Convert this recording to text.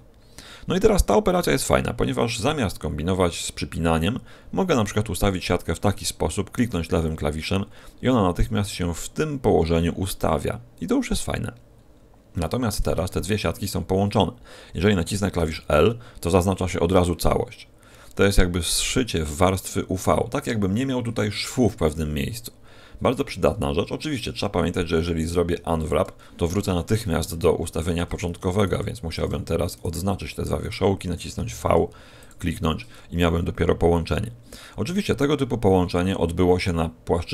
No i teraz ta operacja jest fajna, ponieważ zamiast kombinować z przypinaniem, mogę na przykład ustawić siatkę w taki sposób, kliknąć lewym klawiszem i ona natychmiast się w tym położeniu ustawia. I to już jest fajne. Natomiast teraz te dwie siatki są połączone. Jeżeli nacisnę klawisz L, to zaznacza się od razu całość. To jest jakby zszycie w warstwy UV, tak jakbym nie miał tutaj szwu w pewnym miejscu. Bardzo przydatna rzecz. Oczywiście trzeba pamiętać, że jeżeli zrobię unwrap, to wrócę natychmiast do ustawienia początkowego, więc musiałbym teraz odznaczyć te dwa wierzchołki, nacisnąć V, kliknąć i miałbym dopiero połączenie. Oczywiście tego typu połączenie odbyło się na płaszczyźnie